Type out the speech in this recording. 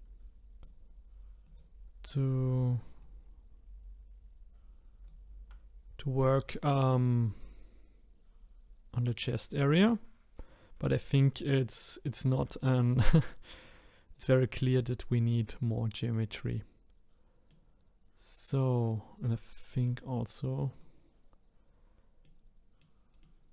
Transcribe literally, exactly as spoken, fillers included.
to to work um, on the chest area, but I think it's it's not an it's very clear that we need more geometry. So, and I think also